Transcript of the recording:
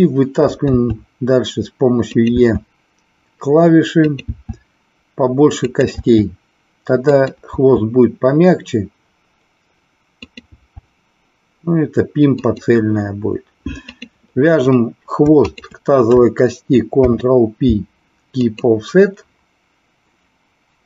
И вытаскиваем дальше с помощью Е клавиши побольше костей. Тогда хвост будет помягче. Ну, это пимпа цельная будет. Вяжем хвост к тазовой кости Ctrl-P, Keep Offset.